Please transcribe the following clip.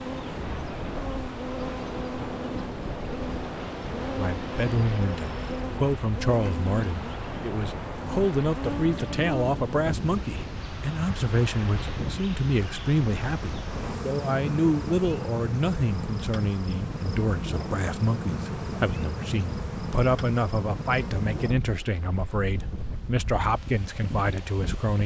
My bedroom window. Quote from Charles Martin. It was cold enough to freeze the tail off a brass monkey, an observation which seemed to me extremely happy, though I knew little or nothing concerning the endurance of brass monkeys, having never seen them put up enough of a fight to make it interesting, I'm afraid, Mr. Hopkins confided to his crony.